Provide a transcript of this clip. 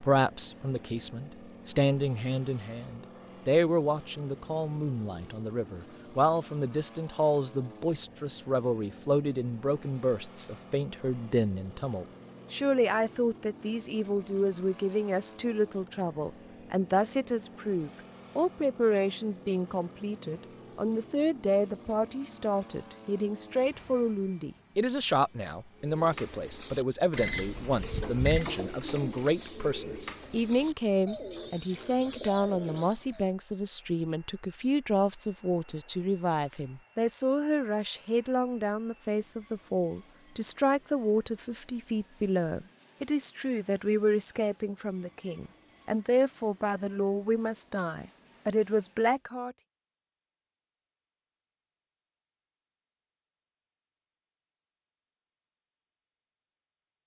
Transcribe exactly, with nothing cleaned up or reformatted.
Perhaps from the casement, standing hand in hand, they were watching the calm moonlight on the river, while from the distant halls the boisterous revelry floated in broken bursts of faint-heard din and tumult. Surely I thought that these evildoers were giving us too little trouble, and thus it has proved. All preparations being completed, on the third day the party started, heading straight for Ulundi. It is a shop now, in the marketplace, but it was evidently once the mansion of some great person. Evening came, and he sank down on the mossy banks of a stream and took a few draughts of water to revive him. They saw her rush headlong down the face of the fall, to strike the water fifty feet below. It is true that we were escaping from the king, and therefore by the law we must die, but it was Blackheart.